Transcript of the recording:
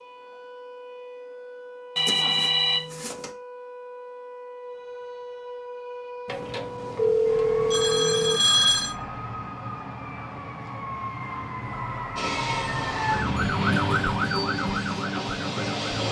(no speech)